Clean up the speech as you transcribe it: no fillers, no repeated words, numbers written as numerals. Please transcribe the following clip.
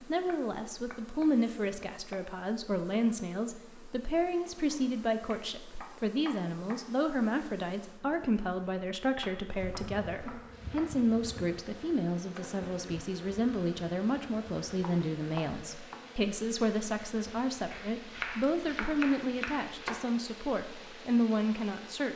Nevertheless, with the pulmoniferous gasteropods, or land snails, the pairing is preceded by courtship; for these animals, though hermaphrodites, are compelled by their structure to pair together. Hence in most groups the females of the several species resemble each other much more closely than do the males. In cases where the sexes are separate, both are permanently attached to some support, and the one cannot search